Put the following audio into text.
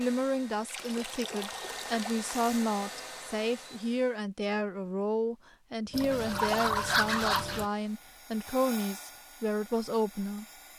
glimmering dusk in the thicket, and we saw naught, save here and there a roe, and here and there a sundered swine, and conies where it was opener.